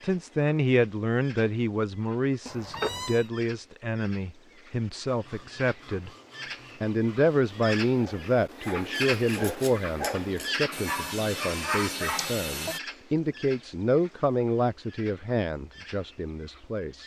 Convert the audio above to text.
Since then he had learned that he was Maurice's deadliest enemy, himself excepted, and endeavors by means of that to ensure him beforehand from the acceptance of life on baser terms, indicates no coming laxity of hand just in this place.